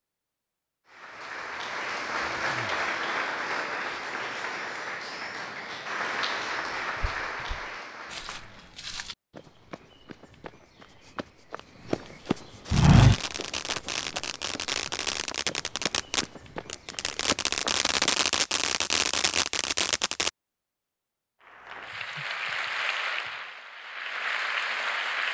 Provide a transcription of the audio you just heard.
(no speech)